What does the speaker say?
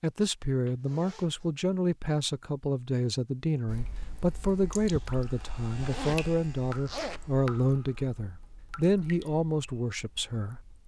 At this period, the Marquis will generally pass a couple of days at the deanery, but for the greater part of the time the father and daughter are alone together. Then he almost worships her.